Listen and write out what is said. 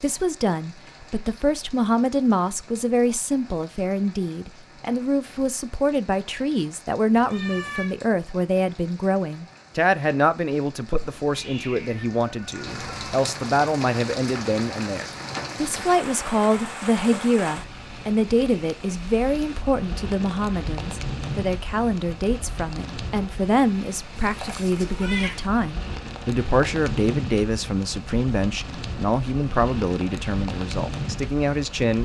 This was done, but the first Mohammedan mosque was a very simple affair indeed, and the roof was supported by trees that were not removed from the earth where they had been growing. Tad had not been able to put the force into it that he wanted to, else the battle might have ended then and there. This flight was called the Hegira, and the date of it is very important to the Mohammedans, for their calendar dates from it, and for them is practically the beginning of time. The departure of David Davis from the Supreme Bench, in all human probability, determined the result. Sticking out his chin